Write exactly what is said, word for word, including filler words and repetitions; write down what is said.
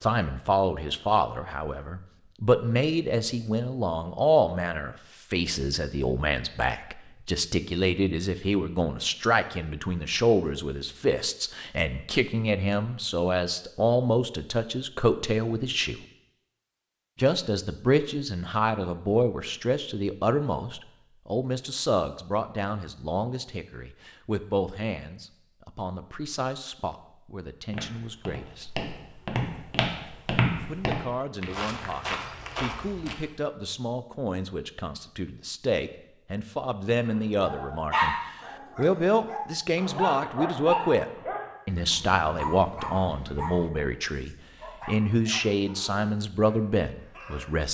Simon followed his father, however, but made, as he went along, all manner of faces at the old man's back, gesticulated as if he were going to strike him between the shoulders with his fists, and kicking at him so as almost to touch his coat tail with his shoe. Just as the breeches and hide of the boy were stretched to the uttermost, old Mister Suggs brought down his longest hickory, with both hands, upon the precise spot where the tension was greatest. Putting the cards into one pocket, he coolly picked up the small coins which constituted the stake, and fobbed them in the other, remarking, "Well, Bill, this game's blocked. We'd as well quit." In this style they walked on to the mulberry tree, in whose shade Simon's brother Ben was resting.